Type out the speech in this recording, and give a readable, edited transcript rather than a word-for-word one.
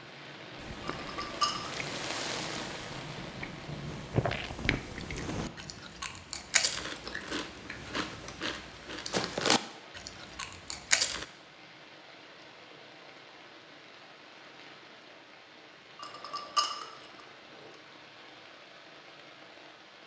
(no speech)